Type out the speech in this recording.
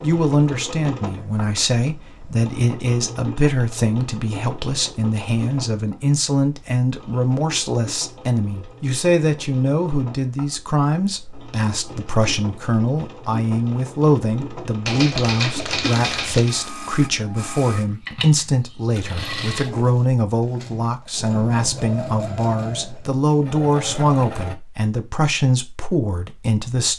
You will understand me when I say that it is a bitter thing to be helpless in the hands of an insolent and remorseless enemy. You say that you know who did these crimes? Asked the Prussian colonel, eyeing with loathing the blue-bloused, rat-faced creature before him. Instant later, with a groaning of old locks and a rasping of bars, the low door swung open, and the Prussians poured into the